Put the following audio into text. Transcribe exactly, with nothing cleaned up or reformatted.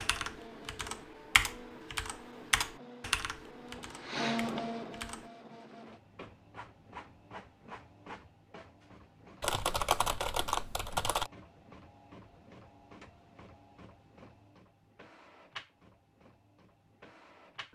(no speech)